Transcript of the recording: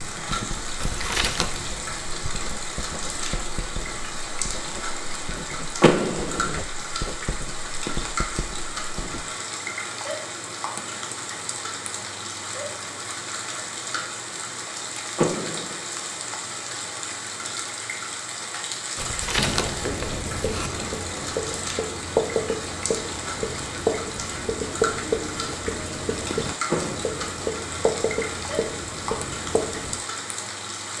(no speech)